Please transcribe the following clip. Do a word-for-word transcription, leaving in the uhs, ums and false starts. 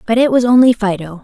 But it was only Fido.